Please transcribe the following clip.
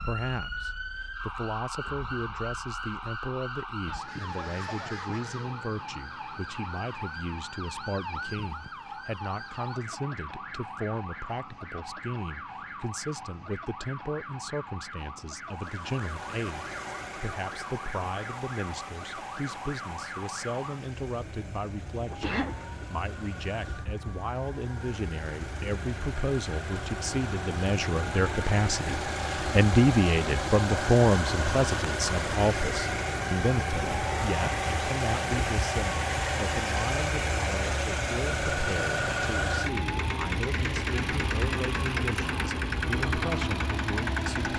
Perhaps the philosopher who addresses the Emperor of the East in the language of reason and virtue, which he might have used to a Spartan king, had not condescended to form a practicable scheme consistent with the temper and circumstances of a degenerate age. Perhaps the pride of the ministers, whose business was seldom interrupted by reflection, might reject as wild and visionary every proposal which exceeded the measure of their capacity, and deviated from the forms and precedents of office and benefit. Yet it cannot be dissembled that the mind of ours was ill prepared to receive, either in sleeping or waking visions, the impression of great